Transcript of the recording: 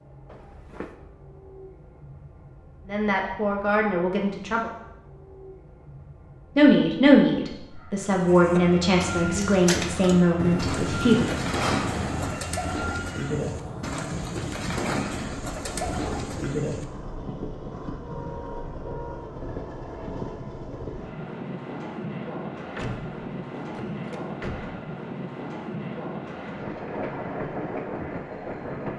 Then that poor gardener will get into trouble. No need, the sub-warden and the chancellor exclaimed at the same moment with feeling.